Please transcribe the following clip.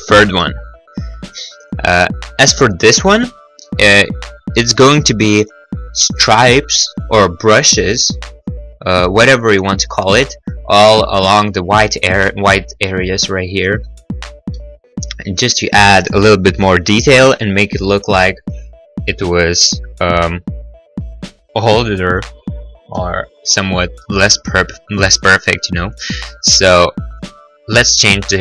third one. As for this one, it's going to be stripes or brushes, whatever you want to call it, all along the white areas right here, and just to add a little bit more detail and make it look like it was older or somewhat less perfect, you know. So let's change the